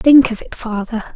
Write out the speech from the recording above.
Think of it, Father.